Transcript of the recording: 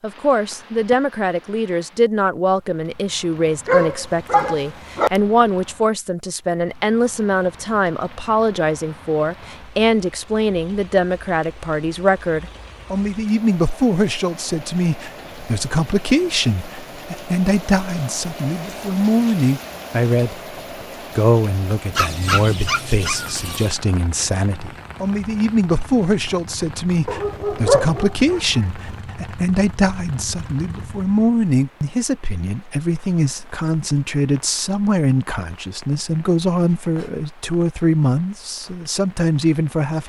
Of course, the Democratic leaders did not welcome an issue raised unexpectedly, and one which forced them to spend an endless amount of time apologizing for and explaining the Democratic Party's record. Only the evening before, Schultz said to me, "There's a complication," and I died suddenly before morning. I read, "Go and look at that morbid face suggesting insanity." Only the evening before, Schultz said to me, "There's a complication," and I died suddenly before morning. In his opinion, everything is concentrated somewhere in consciousness and goes on for 2 or 3 months, sometimes even for half